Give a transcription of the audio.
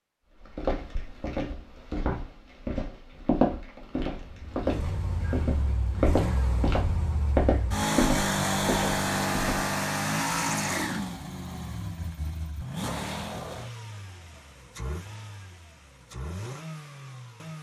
(no speech)